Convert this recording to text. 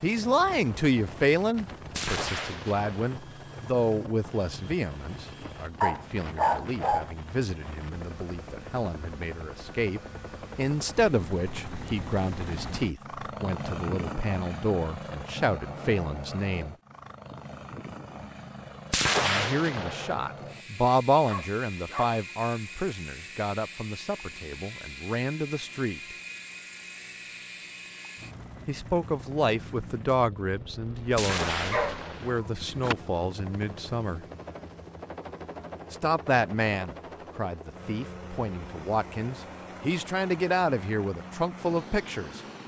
He's lying to you, Phelan, persisted Gladwin, though with less vehemence, a great feeling of relief having visited him in the belief that Helen had made her escape, instead of which he grounded his teeth, went to the little panel door, and shouted Phelan's name. On hearing the shot, Bob Ollinger and the 5 armed prisoners got up from the supper table and ran to the street. He spoke of life with the Dog Ribs and Yellowknives, where the snow falls in midsummer. "Stop that man!" cried the thief, pointing to Watkins. "He's trying to get out of here with a trunk full of pictures.